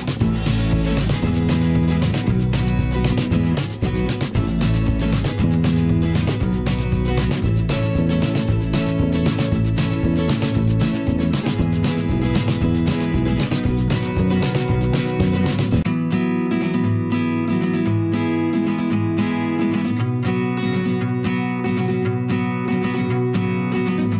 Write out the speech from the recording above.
(no speech)